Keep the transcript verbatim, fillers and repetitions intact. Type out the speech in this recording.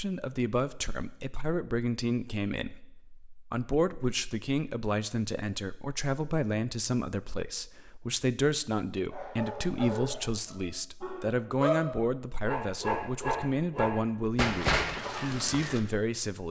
of the above term, a pirate brigantine came in, on board which the king obliged them to enter, or travel by land to some other place, which they durst not do, and of two evils chose the least, that of going on board the pirate vessel, which was commanded by one William Reed, who received them very civilly.